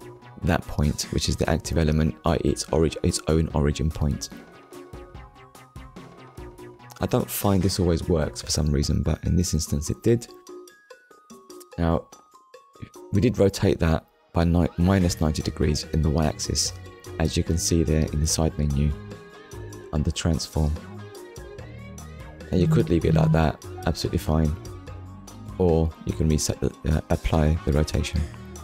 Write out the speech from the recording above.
that point, which is the active element, i.e. its own origin point. I don't find this always works for some reason, but in this instance it did. Now, we did rotate that by minus 90 degrees in the y-axis, as you can see there in the side menu under transform. And you could leave it like that, absolutely fine, or you can reset apply the rotation.